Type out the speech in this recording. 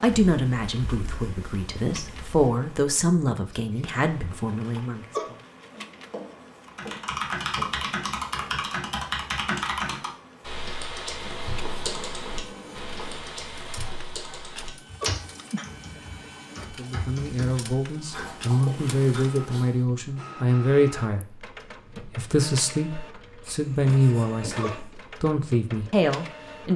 I do not imagine Booth would have agreed to this, for, though some love of gaming had been formerly among us, becoming heir of boldness, I'm looking very big at the mighty ocean. I am very tired. If this is sleep, sit by me while I sleep. Don't leave me. Hail.